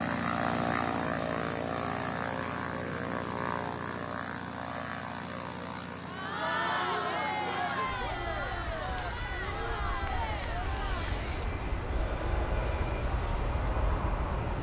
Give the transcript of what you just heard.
(no speech)